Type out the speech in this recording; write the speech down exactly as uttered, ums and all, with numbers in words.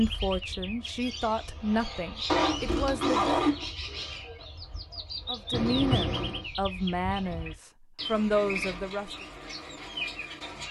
fortune, she thought nothing. It was the of demeanor, of manners, from those of the rustic.